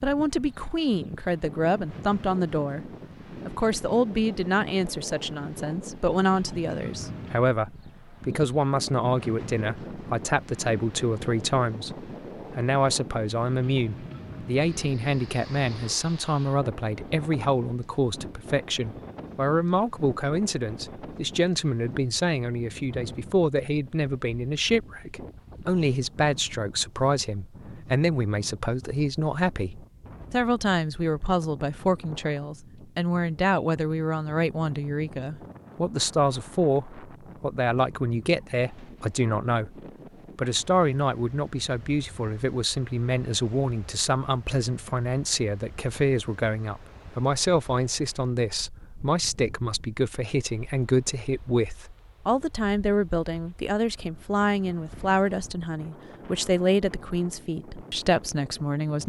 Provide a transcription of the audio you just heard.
"But I want to be queen," cried the grub, and thumped on the door. Of course, the old bee did not answer such nonsense, but went on to the others. "However, because one must not argue at dinner, I tapped the table 2 or 3 times. And now I suppose I am immune. The 18 handicapped man has some time or other played every hole on the course to perfection. By a remarkable coincidence, this gentleman had been saying only a few days before that he had never been in a shipwreck. Only his bad strokes surprise him, and then we may suppose that he is not happy." Several times we were puzzled by forking trails, and were in doubt whether we were on the right one to Eureka. What the stars are for, what they are like when you get there, I do not know. But a starry night would not be so beautiful if it was simply meant as a warning to some unpleasant financier that Kaffirs were going up. For myself, I insist on this. My stick must be good for hitting and good to hit with. All the time they were building, the others came flying in with flower dust and honey, which they laid at the queen's feet. Steps next morning was